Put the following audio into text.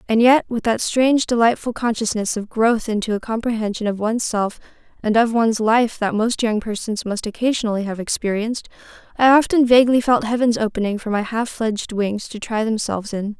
And yet, with that strange, delightful consciousness of growth into a comprehension of oneself and of one's life that most young persons must occasionally have experienced, I often vaguely felt heavens opening for my half-fledged wings to try themselves in.